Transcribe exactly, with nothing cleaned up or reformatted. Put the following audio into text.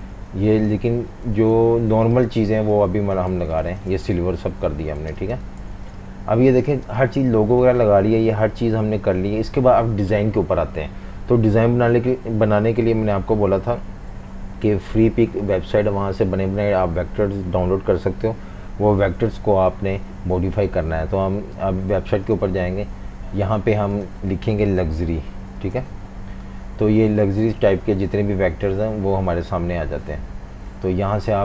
ये लेकिन जो नॉर्मल चीज़ें हैं वो अभी मतलब हम लगा रहे हैं, ये सिल्वर सब कर दिया हमने, ठीक है। अब ये देखें हर चीज़ लोगो वगैरह लगा रही है, ये हर चीज़ हमने कर ली है। इसके बाद अब डिज़ाइन के ऊपर आते हैं। तो डिज़ाइन बनाने के बनाने के लिए मैंने आपको बोला था कि फ्री पिक वेबसाइट, वहाँ से बने बनाए आप वेक्टर्स डाउनलोड कर सकते हो। वो वेक्टर्स को आपने मॉडिफाई करना है। तो हम अब वेबसाइट के ऊपर जाएंगे, यहाँ पे हम लिखेंगे लग्जरी, ठीक है। तो ये लग्जरी टाइप के जितने भी वेक्टर्स हैं वो हमारे सामने आ जाते हैं। तो यहाँ से आप